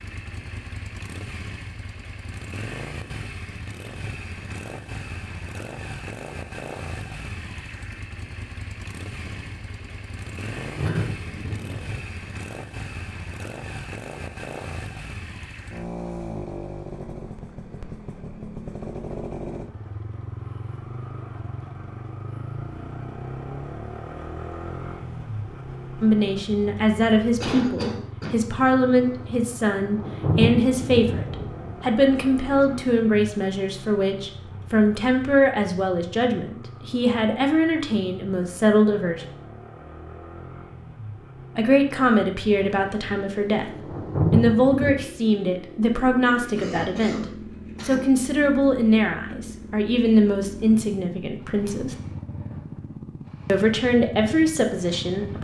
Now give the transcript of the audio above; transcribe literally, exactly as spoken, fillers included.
Combination as that of his people, his parliament, his son, and his favorite, had been compelled to embrace measures for which, from temper as well as judgment, he had ever entertained a most settled aversion. A great comet appeared about the time of her death, and the vulgar esteemed it the prognostic of that event, so considerable in their eyes are even the most insignificant princes. Overturned every supposition